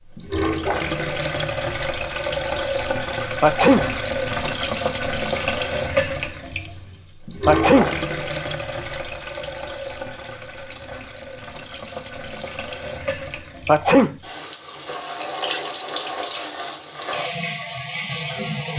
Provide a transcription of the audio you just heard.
Aching! Aching! Aching!